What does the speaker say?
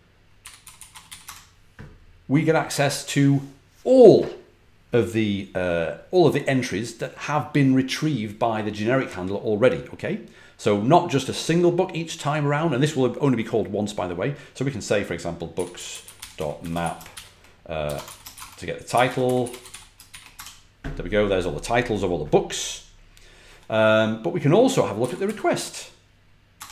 we get access to all of the entries that have been retrieved by the generic handler already, okay? So not just a single book each time around, and this will only be called once, by the way. So we can say, for example, books.map to get the title. There we go, there's all the titles of all the books. But we can also have a look at the request.